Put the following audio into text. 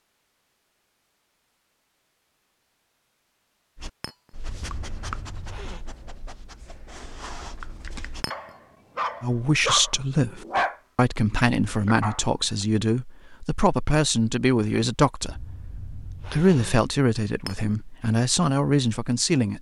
wishes to live. Right companion for a man who talks as you do. The proper person to be with you is a doctor. I really felt irritated with him, and I saw no reason for concealing it.